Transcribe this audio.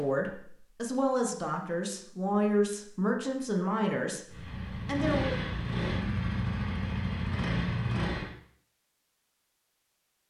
board, as well as doctors, lawyers, merchants, and miners, and there